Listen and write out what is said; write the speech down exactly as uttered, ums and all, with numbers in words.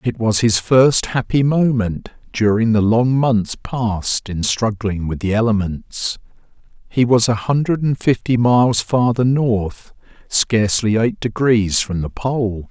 It was his first happy moment during the long months passed in struggling with the elements. He was a hundred and fifty miles farther north, scarcely eight degrees from the pole.